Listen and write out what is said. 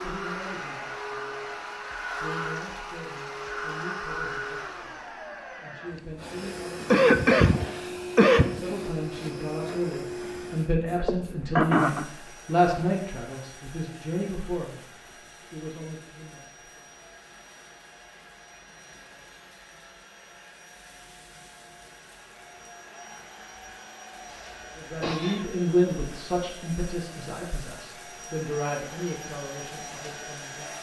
and been absent until the last night travels with this journey before him. He was only 3 months. That he leave England with such impetus as I possess would derive any acceleration of his own death.